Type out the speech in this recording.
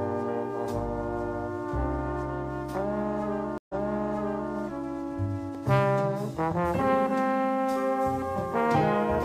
(no speech)